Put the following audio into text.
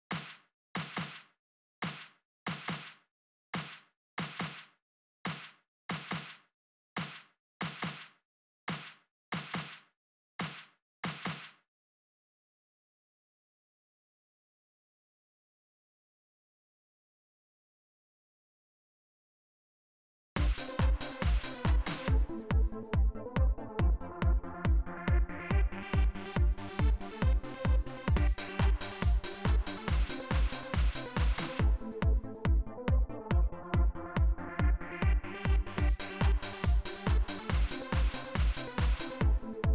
(no speech)